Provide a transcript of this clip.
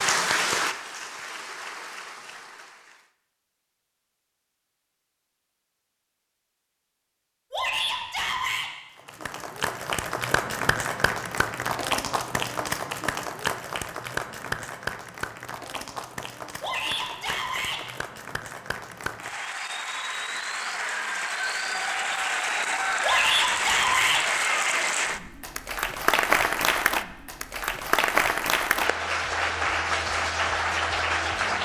(no speech)